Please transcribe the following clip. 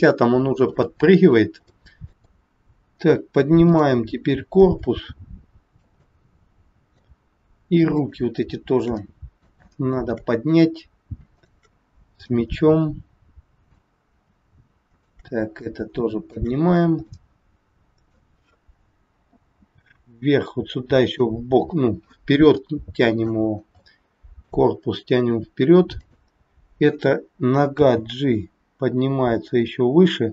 пятом он уже подпрыгивает. Так, поднимаем теперь корпус. И руки вот эти тоже надо поднять с мечом. Так, это тоже поднимаем. Вверх, вот сюда еще в бок, ну, вперед тянем его. Корпус тянем вперед. Это нога G поднимается еще выше.